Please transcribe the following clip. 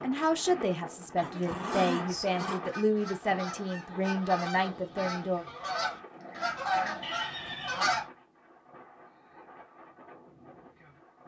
And how should they have suspected it, they who fancied that Louis XVII reigned on the ninth of Thermidor?